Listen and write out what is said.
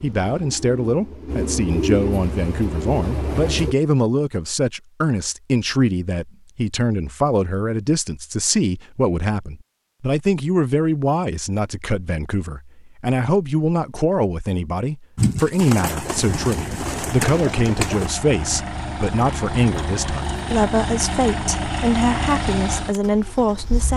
He bowed and stared a little at seeing Joe on Vancouver's arm, but she gave him a look of such earnest entreaty that he turned and followed her at a distance to see what would happen. "But I think you were very wise not to cut Vancouver, and I hope you will not quarrel with anybody for any matter so trivial." The color came to Joe's face, but not for anger this time. Lover as fate, and her happiness as an enforced necessity.